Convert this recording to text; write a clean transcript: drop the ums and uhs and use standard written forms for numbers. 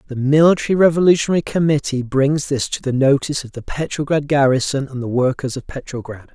The Military Revolutionary Committee brings this to the notice of the Petrograd garrison and the workers of Petrograd.